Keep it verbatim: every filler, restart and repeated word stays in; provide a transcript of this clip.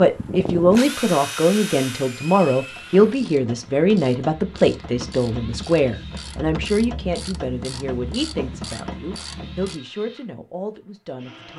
But if you'll only put off going again till tomorrow, he'll be here this very night about the plate they stole in the square. And I'm sure you can't do better than hear what he thinks about you. He'll be sure to know all that was done at the time.